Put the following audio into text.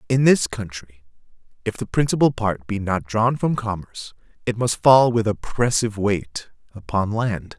In this country, if the principal part be not drawn from commerce, it must fall with oppressive weight upon land.